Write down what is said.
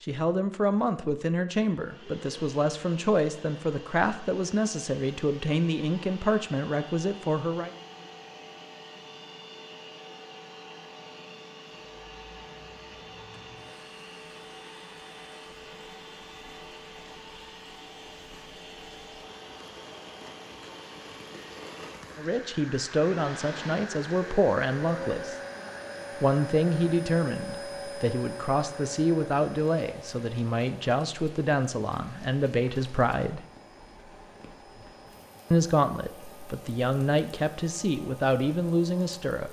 She held him for a month within her chamber, but this was less from choice than for the craft that was necessary to obtain the ink and parchment requisite for her writing. The rich he bestowed on such knights as were poor and luckless. One thing he determined, that he would cross the sea without delay, so that he might joust with the Dansellon, and abate his pride in his gauntlet, but the young knight kept his seat without even losing a stirrup.